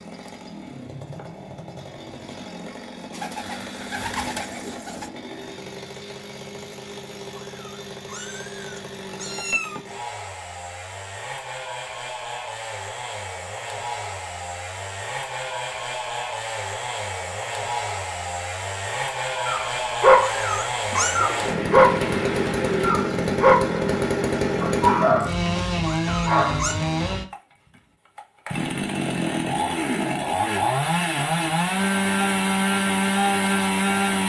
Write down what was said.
(no speech)